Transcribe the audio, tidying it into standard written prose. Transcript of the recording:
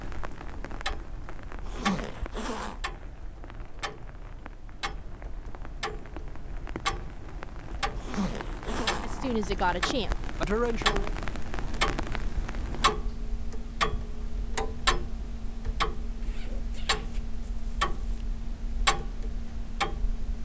As soon as it got a chance. A torrential.